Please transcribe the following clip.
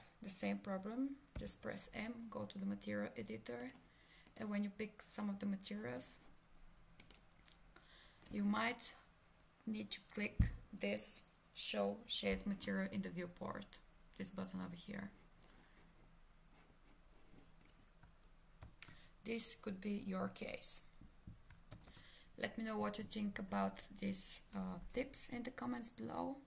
the same problem. Just press M, go to the material editor, and when you pick some of the materials, you might need to click this show shade material in the viewport, this button over here. This could be your case. Let me know what you think about these tips in the comments below.